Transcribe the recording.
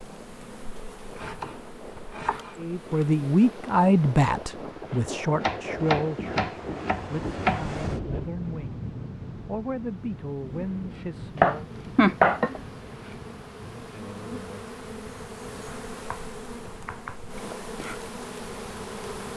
For the weak-eyed bat with short, shrill shriek, with leathern wing, or where the beetle wins his small...